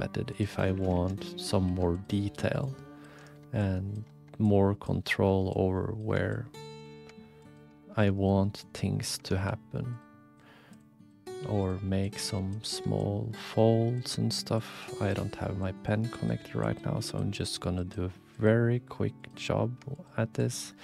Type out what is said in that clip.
method if I want some more detail and more control over where I want things to happen, or make some small folds and stuff. I don't have my pen connected right now, so I'm just gonna do a very quick job at this.